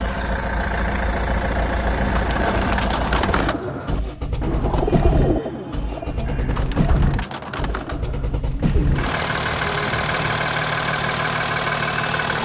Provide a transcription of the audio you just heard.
(no speech)